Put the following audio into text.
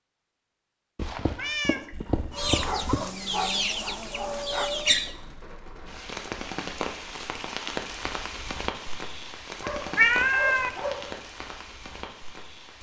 (no speech)